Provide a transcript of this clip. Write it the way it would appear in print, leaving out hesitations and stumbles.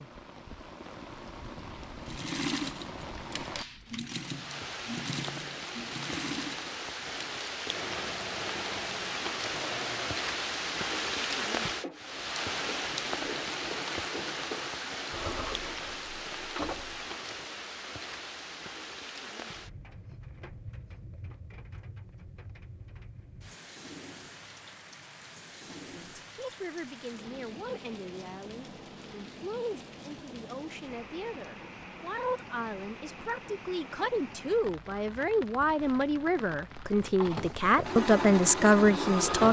Each river begins near one end of the island and flows into the ocean at the other. Wild Island is practically cut in two by a very wide and muddy river, continued the cat. Looked up and discovered he was talking